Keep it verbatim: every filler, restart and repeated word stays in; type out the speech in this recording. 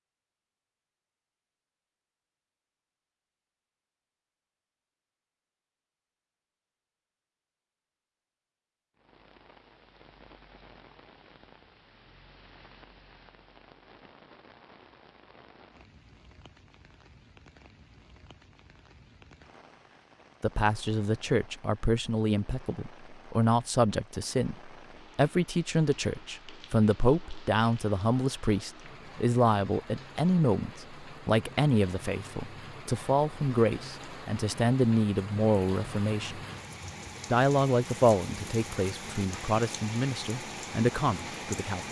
The pastors of the church are personally impeccable, or not subject to sin. Every teacher in the church, from the Pope down to the humblest priest, is liable at any moment, like any of the faithful, to fall from grace and to stand in need of moral reformation. Dialogue like the following to take place between the Protestant minister and a convert with a Catholic.